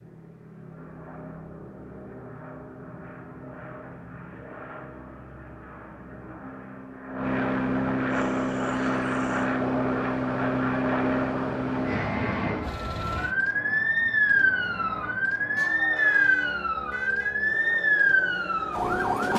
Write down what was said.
(no speech)